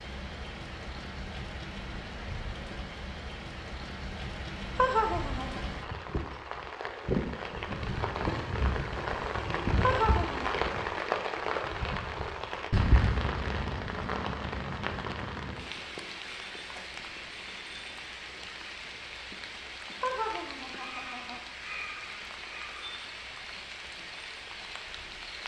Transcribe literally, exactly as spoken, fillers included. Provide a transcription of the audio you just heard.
(no speech)